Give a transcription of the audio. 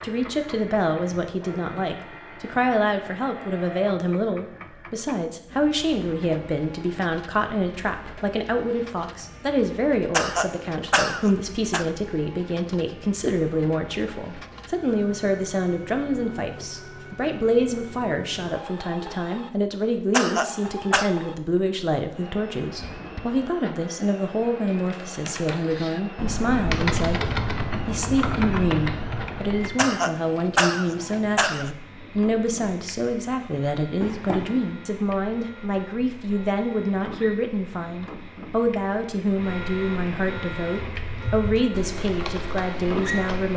To reach up to the bell was what he did not like. To cry aloud for help would have availed him little. Besides, how ashamed would he have been to be found caught in a trap, like an outwitted fox. That is very old, said the councillor, whom this piece of antiquity began to make considerably more cheerful. Suddenly was heard the sound of drums and fifes. A bright blaze of fire shot up from time to time, and its ruddy gleam seemed to contend with the bluish light of the torches. While he thought of this and of the whole metamorphosis he had undergone, he smiled and said, "I sleep and dream, but it is wonderful how one can dream so naturally, and know besides so exactly that it is but a dream. Of mind, my grief you then would not here written find. O thou to whom I do my heart devote, O read this page of glad days now remote.